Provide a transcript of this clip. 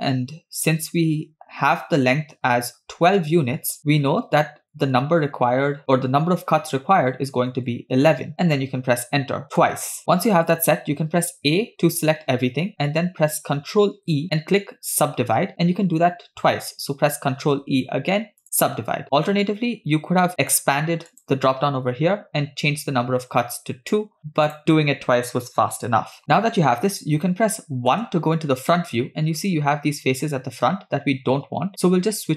And since we have the length as 12 units, we know that the number required, or the number of cuts required, is going to be 11. And then you can press enter twice. Once you have that set, you can press A to select everything, and then press Ctrl E and click subdivide, and you can do that twice. So press Ctrl E again, subdivide. Alternatively, you could have expanded the dropdown over here and changed the number of cuts to 2, but doing it twice was fast enough. Now that you have this, you can press 1 to go into the front view, and you see you have these faces at the front that we don't want. So we'll just switch